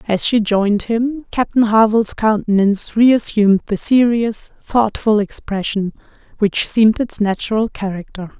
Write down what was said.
As she joined him, Captain Harville's countenance reassumed the serious, thoughtful expression which seemed its natural character.